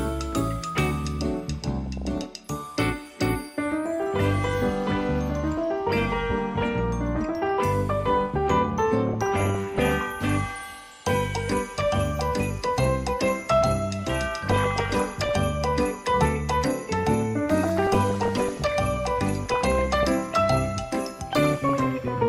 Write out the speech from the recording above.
(no speech)